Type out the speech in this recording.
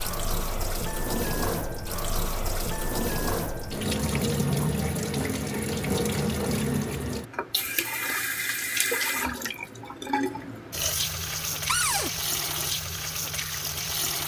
(no speech)